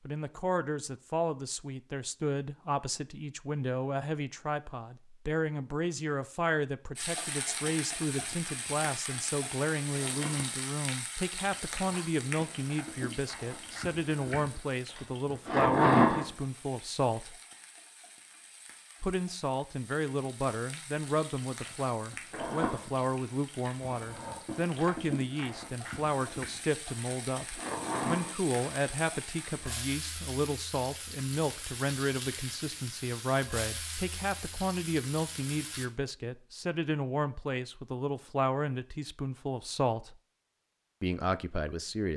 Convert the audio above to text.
but in the corridors that followed the suite there stood, opposite to each window, a heavy tripod, bearing a brazier of fire that protected its rays through the tinted glass and so glaringly illumined the room. Take half the quantity of milk you need for your biscuit, set it in a warm place with a little flour and a teaspoonful of salt. Put in salt and very little butter, then rub them with the flour. Wet the flour with lukewarm water. Then work in the yeast and flour till stiff to mold up. When cool, add half a teacup of yeast, a little salt, and milk to render it of the consistency of rye bread. Take half the quantity of milk you need for your biscuit, set it in a warm place with a little flour and a teaspoonful of salt. Being occupied with serious